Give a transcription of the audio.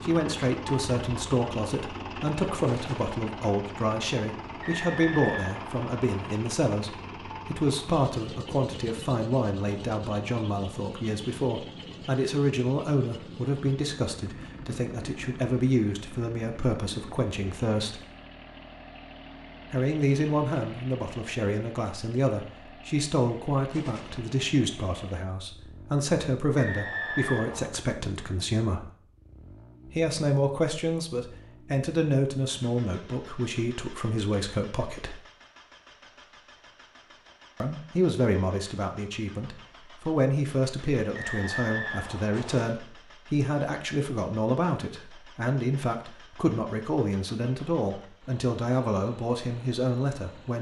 She went straight to a certain store closet and took from it a bottle of old dry sherry, which had been brought there from a bin in the cellars. It was part of a quantity of fine wine laid down by John Mallathorpe years before, and its original owner would have been disgusted to think that it should ever be used for the mere purpose of quenching thirst. Carrying these in one hand and the bottle of sherry and a glass in the other, she stole quietly back to the disused part of the house and set her provender before its expectant consumer. He asked no more questions, but entered a note in a small notebook which he took from his waistcoat pocket. He was very modest about the achievement, for when he first appeared at the twins' home after their return, he had actually forgotten all about it, and in fact could not recall the incident at all, until Diavolo brought him his own letter when